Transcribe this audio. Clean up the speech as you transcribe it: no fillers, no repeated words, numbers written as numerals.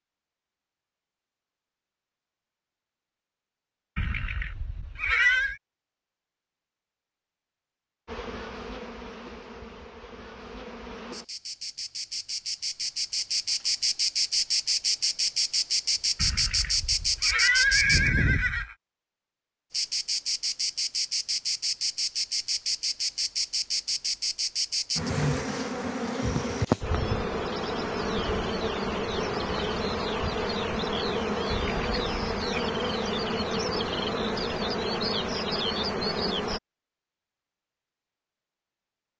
(no speech)